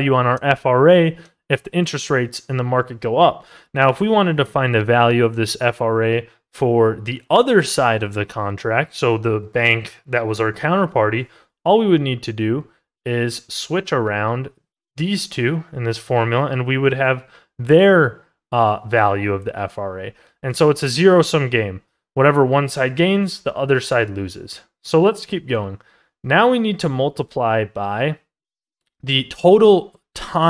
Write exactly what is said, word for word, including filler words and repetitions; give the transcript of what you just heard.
on our F R A if the interest rates in the market go up. Now, if we wanted to find the value of this F R A for the other side of the contract, so the bank that was our counterparty, all we would need to do is switch around these two in this formula, and we would have their uh, value of the F R A. And so it's a zero-sum game. Whatever one side gains, the other side loses. So let's keep going. Now we need to multiply by the total time